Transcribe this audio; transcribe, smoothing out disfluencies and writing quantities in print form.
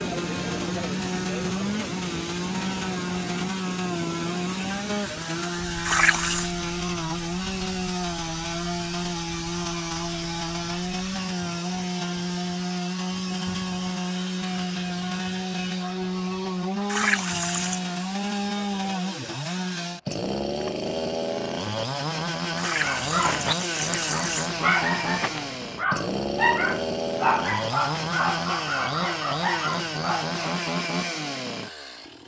(no speech)